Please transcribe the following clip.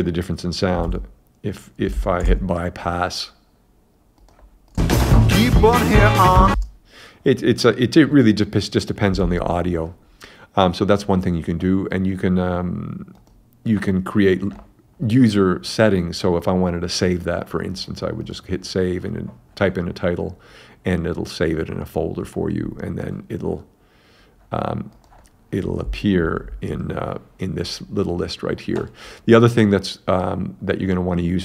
the difference in sound if I hit bypass. Keep on here on. It really just depends on the audio. So that's one thing you can do, and you can create user settings. So if I wanted to save that, for instance, I would just hit save and type in a title, and it'll save it in a folder for you, and then it'll appear in this little list right here. The other thing that's that you're going to want to use